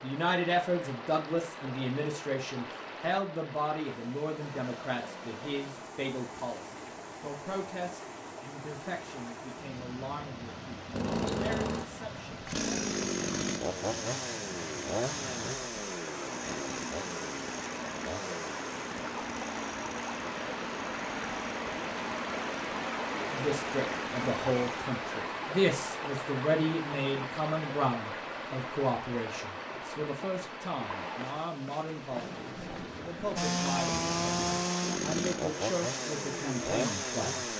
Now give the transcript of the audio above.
The united efforts of Douglas and the administration held the body of the Northern Democrats to his fatal policy, though protests and defections became alarmingly frequent. There is an exception. District of the whole country. This was the ready-made common ground of cooperation. For the first time in our modern politics, the pulpit flag was the flag, and the church was the campaign flag.